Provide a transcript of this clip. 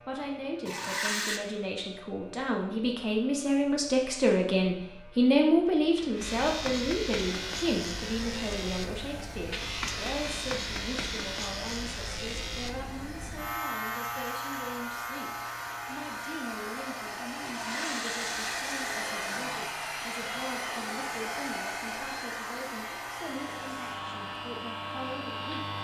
But I noticed that when his imagination cooled down, he became Miserrimus Dexter again. He no more believed himself than we believed him to be Napoleon or Shakespeare. Well, said the wisdom of our ancestors, there are months of time as those who won't sleep. My dear lady, a man's mind is as distinct as his body, as a bird can lift a wing and pass it to open, so little in action, it will follow the weak.